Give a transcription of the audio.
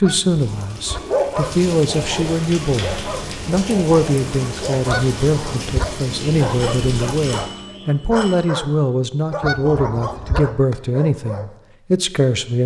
Too soon, alas, to feel as if she were newborn. Nothing worthy of being called a new birth could take place anywhere but in the will, and poor Letty's will was not yet old enough to give birth to anything. It scarcely